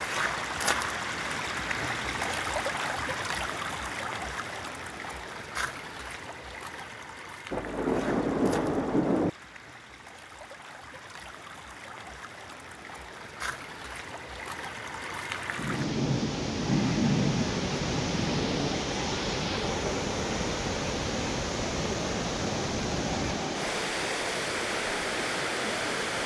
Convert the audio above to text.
(no speech)